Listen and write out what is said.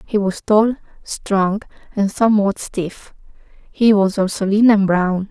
He was tall, strong, and somewhat stiff. He was also lean and brown.